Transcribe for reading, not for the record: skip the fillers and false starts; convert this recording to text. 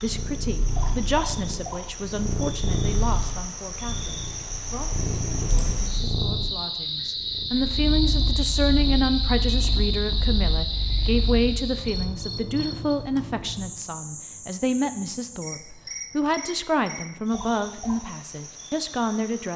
This critique, the justness of which was unfortunately lost on poor Catherine, brought Mrs. Lord's lodgings, and the feelings of the discerning and unprejudiced reader of Camilla gave way to the feelings of the dutiful and affectionate son as they met Mrs. Thorpe, who had described them from above in the passage, just gone there to dress.